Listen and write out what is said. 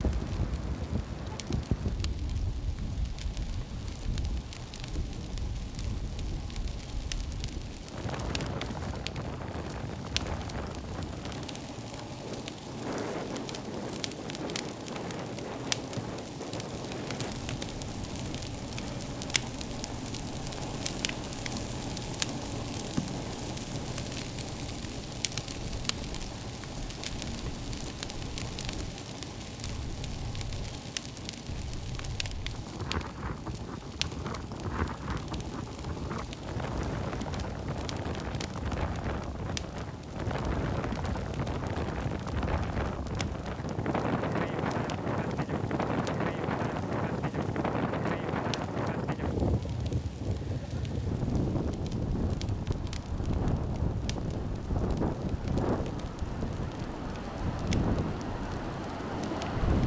(no speech)